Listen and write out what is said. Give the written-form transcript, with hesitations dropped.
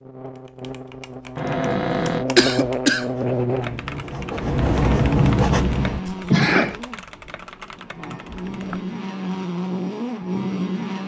(no speech)